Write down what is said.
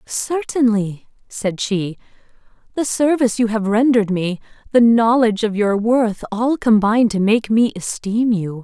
"Certainly," said she. "The service you have rendered me, the knowledge of your worth, all combine to make me esteem you.